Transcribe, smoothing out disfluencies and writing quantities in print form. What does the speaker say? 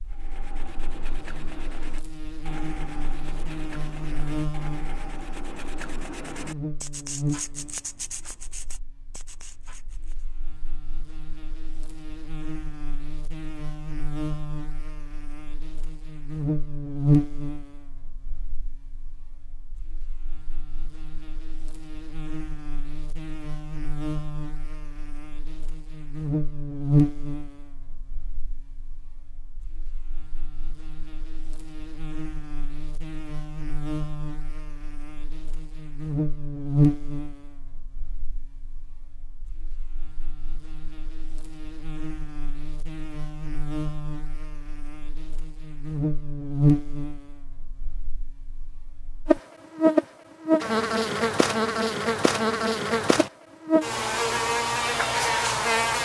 (no speech)